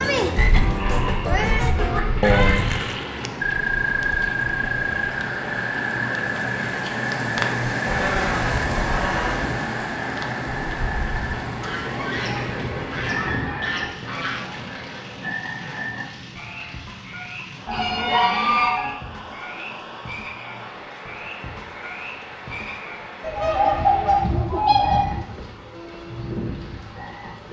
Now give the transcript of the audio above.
(no speech)